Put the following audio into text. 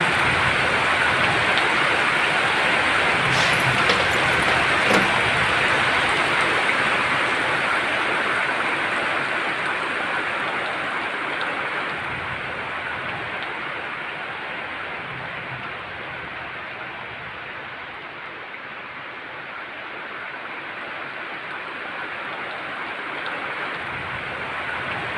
(no speech)